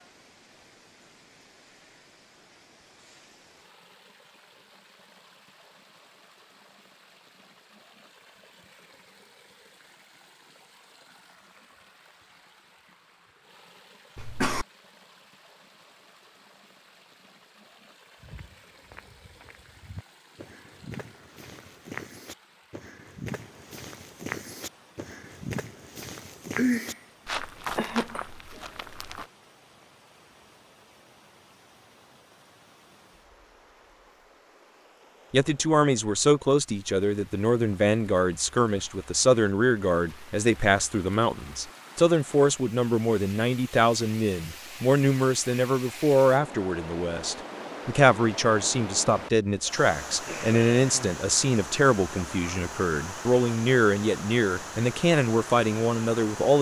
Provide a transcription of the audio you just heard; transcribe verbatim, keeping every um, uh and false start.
Yet the two armies were so close to each other that the northern vanguard skirmished with the southern rearguard as they passed through the mountains. The southern force would number more than ninety thousand men, more numerous than ever before or afterward in the west. The cavalry charge seemed to stop dead in its tracks, and in an instant a scene of terrible confusion occurred, rolling nearer and yet nearer, and the cannon were fighting one another with all